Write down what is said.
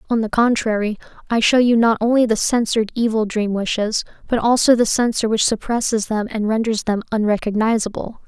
On the contrary, I show you not only the censored evil dream wishes, but also the censor which suppresses them and renders them unrecognizable.